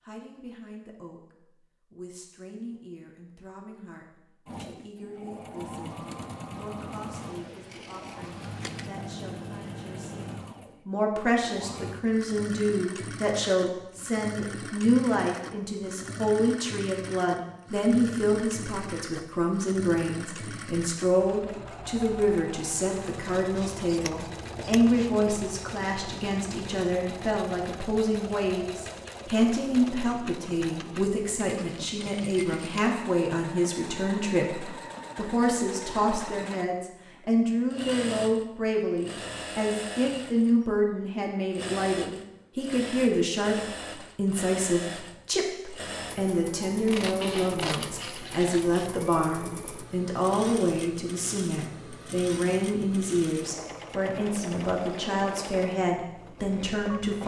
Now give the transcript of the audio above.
Hiding behind the oak, with straining ear and throbbing heart, she eagerly listened. More costly is the offering that shall cleanse your sin. More precious the crimson dew that shall send new life into this holy tree of blood. Then he filled his pockets with crumbs and grains, and strolled to the river to set the cardinal's table. Angry voices clashed against each other and fell like opposing waves. Panting and palpitating with excitement, she met Abram halfway on his return trip. The horses tossed their heads and drew their load bravely, as if the new burden had made it lighter. He could hear the sharp, incisive chip and the tender mellow love notes as he left the barn, and all the way to the sumac they rang in his ears for an instant above the child's fair head, then turned to